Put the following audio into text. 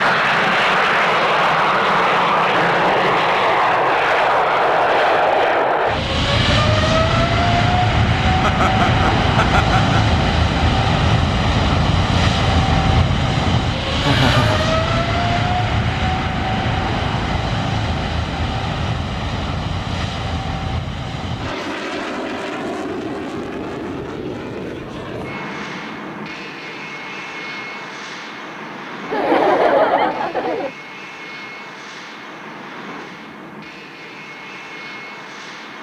(no speech)